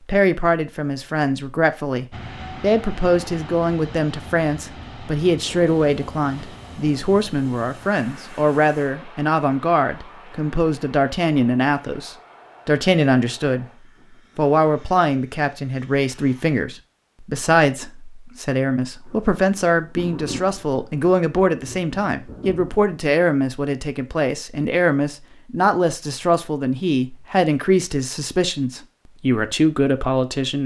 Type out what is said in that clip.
Perry parted from his friends regretfully. They had proposed his going with them to France, but he had straightway declined. These horsemen were our friends, or rather, an avant-garde, composed of D'Artagnan and Athos. D'Artagnan understood, but while replying the captain had raised 3 fingers. "Besides," said Aramis, "what prevents our being distrustful and going aboard at the same time?" He had reported to Aramis what had taken place, and Aramis, not less distrustful than he, had increased his suspicions. "You are too good a politician